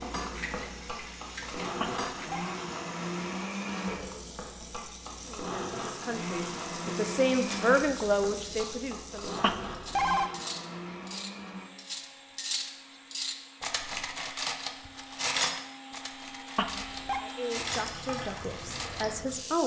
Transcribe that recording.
Country with the same fervent glow which they produce. Dr. Douglas as his own.